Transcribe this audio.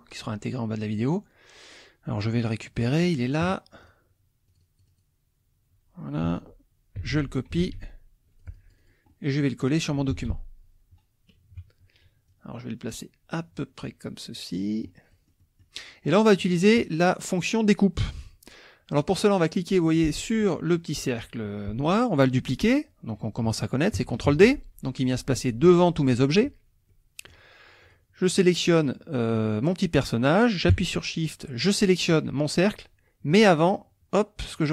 qui sera intégré en bas de la vidéo. Alors je vais le récupérer, il est là. Voilà, je le copie et je vais le coller sur mon document. Alors je vais le placer à peu près comme ceci. Et là on va utiliser la fonction découpe. Alors pour cela on va cliquer, vous voyez, sur le petit cercle noir, on va le dupliquer, donc on commence à connaître, c'est CTRL D, donc il vient se placer devant tous mes objets. Je sélectionne mon petit personnage, j'appuie sur Shift, je sélectionne mon cercle, mais avant, hop, ce que je